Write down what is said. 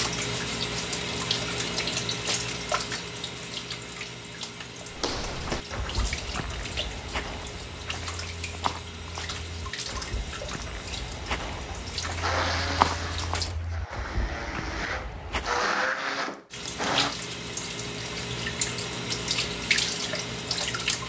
(no speech)